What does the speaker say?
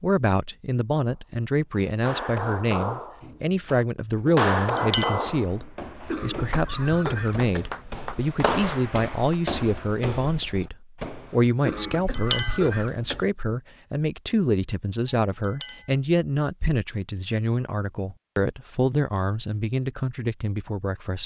Whereabout, in the bonnet and drapery announced by her name, any fragment of the real woman may be concealed, is perhaps known to her maid, but you could easily buy all you see of her in Bond Street. Or you might scalp her and peel her and scrape her and make 2 Lady Tippenses out of her, and yet not penetrate to the genuine article. Fold their arms and begin to contradict him before breakfast.